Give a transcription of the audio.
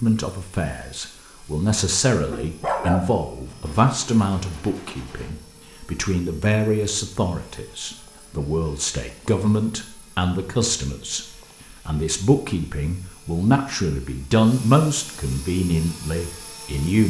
management of affairs will necessarily involve a vast amount of bookkeeping between the various authorities, the world state government and the customers, and this bookkeeping will naturally be done most conveniently in unison.